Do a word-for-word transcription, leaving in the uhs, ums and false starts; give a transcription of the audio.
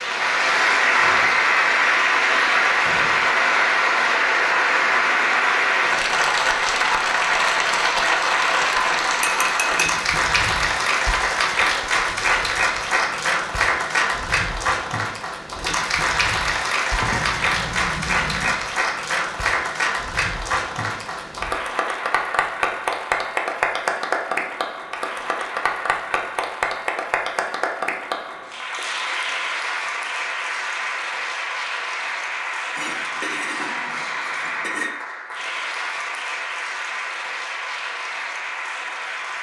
(no speech)